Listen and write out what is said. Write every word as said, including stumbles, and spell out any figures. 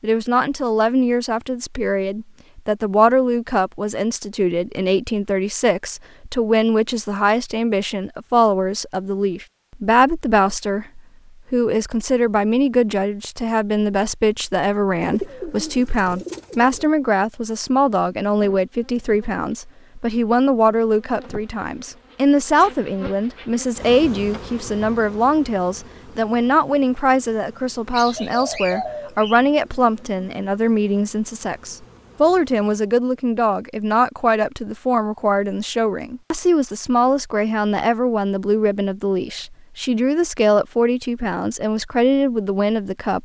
but it was not until eleven years after this period that the Waterloo Cup was instituted in eighteen thirty-six, to win which is the highest ambition of followers of the Leaf. Babbitt the Bowster, who is considered by many good judges to have been the best bitch that ever ran, was two pounds. Master McGrath was a small dog and only weighed fifty-three pounds, but he won the Waterloo Cup three times. In the south of England, Missus A. Dew keeps a number of longtails that, when not winning prizes at Crystal Palace and elsewhere, are running at Plumpton and other meetings in Sussex. Fullerton was a good-looking dog, if not quite up to the form required in the show ring. Lassie was the smallest greyhound that ever won the blue ribbon of the leash. She drew the scale at forty-two pounds and was credited with the win of the Cup